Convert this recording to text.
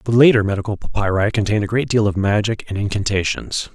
The later medical papyri contained a great deal of magic and incantations.